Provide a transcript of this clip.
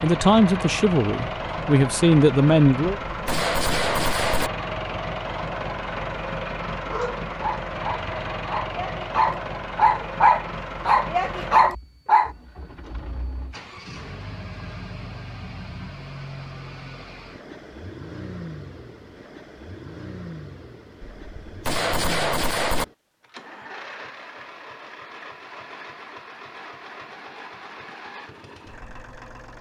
In the times of the chivalry, we have seen that the men